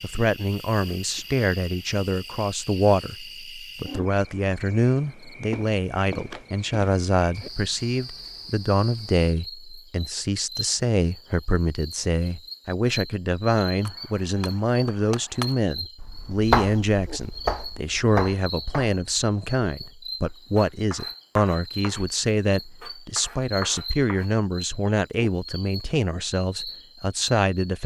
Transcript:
The threatening armies stared at each other across the water, but throughout the afternoon they lay idle, and Shahrazad perceived the dawn of day and ceased to say her permitted say. I wish I could divine what is in the mind of those two men, Lee and Jackson. They surely have a plan of some kind, but what is it? Monarchies would say that, despite our superior numbers, we're not able to maintain ourselves outside the defense.